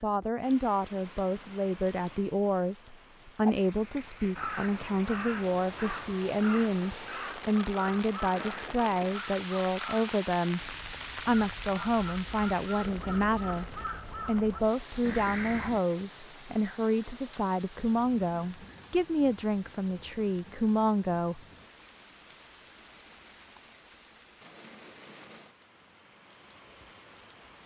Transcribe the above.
Father and daughter both labored at the oars, unable to speak on account of the roar of the sea and wind, and blinded by the spray that whirled over them. "I must go home and find out what is the matter," and they both threw down their hoes and hurried to the side of Kumongo. "Give me a drink from the tree, Kumongo."